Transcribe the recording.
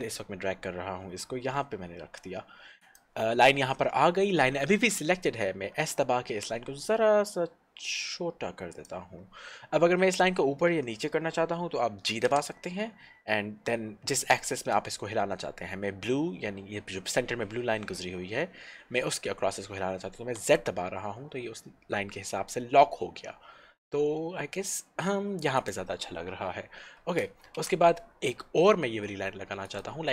इस वक्त मैं ड्रैग कर रहा हूँ इसको, यहाँ पे मैंने रख दिया। लाइन यहाँ पर आ गई, लाइन अभी भी सिलेक्टेड है। मैं एस दबा के इस लाइन को ज़रा सा छोटा कर देता हूँ। अब अगर मैं इस लाइन को ऊपर या नीचे करना चाहता हूँ तो आप जी दबा सकते हैं एंड देन जिस एक्सेस में आप इसको हिलाना चाहते हैं, मैं ब्लू यानी ये जो सेंटर में ब्लू लाइन गुजरी हुई है मैं उसके अक्रॉस इसको हिलाना चाहता हूँ, तो मैं Z दबा रहा हूँ तो ये उस लाइन के हिसाब से लॉक हो गया। तो आई गेस हम यहाँ पे ज़्यादा अच्छा लग रहा है। ओके, उसके बाद एक और मैं ये वाली लाइन लगाना चाहता हूँ।